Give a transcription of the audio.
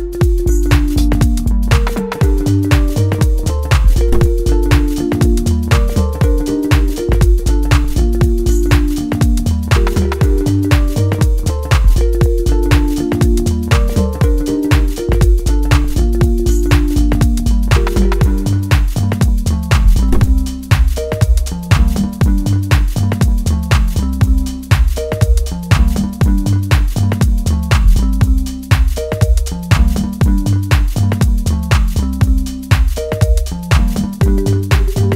(no speech)